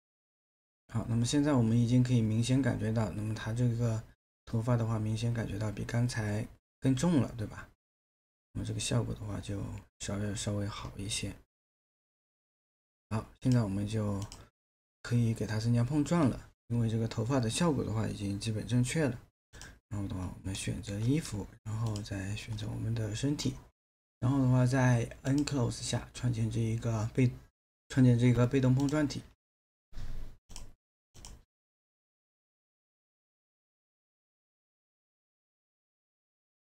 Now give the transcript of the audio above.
好，那么现在我们已经可以明显感觉到，那么它这个头发的话，明显感觉到比刚才更重了，对吧？那么这个效果的话就稍微好一些。好，现在我们就可以给它增加碰撞了，因为这个头发的效果的话已经基本正确了。然后的话，我们选择衣服，然后再选择我们的身体，然后的话在 Unclose 下创建这个被动碰撞体。